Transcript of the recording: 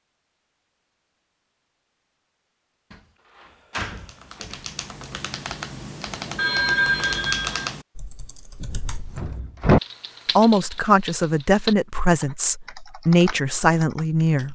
Almost conscious of a definite presence, nature silently near.